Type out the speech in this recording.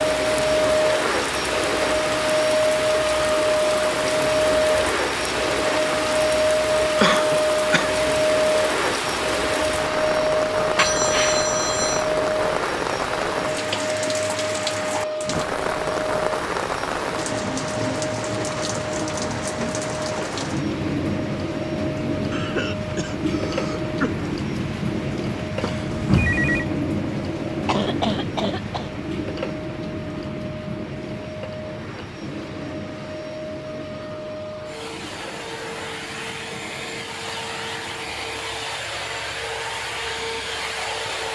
(no speech)